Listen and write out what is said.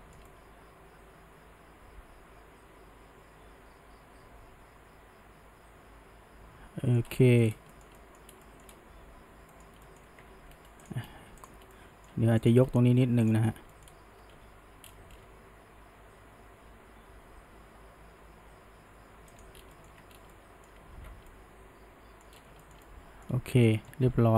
Okay.เดี๋ยวอาจจะยกตรงนี้นิดนึงนะฮะโอเคเรียบร้อย